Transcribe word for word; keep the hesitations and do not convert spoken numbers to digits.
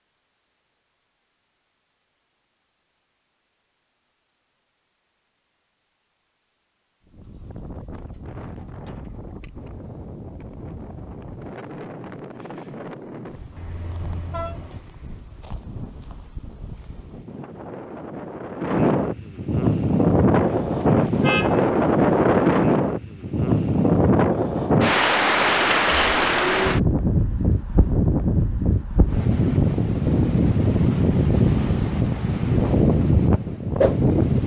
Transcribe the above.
(no speech)